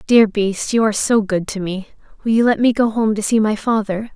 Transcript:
Dear Beast, you are so good to me. Will you let me go home to see my father?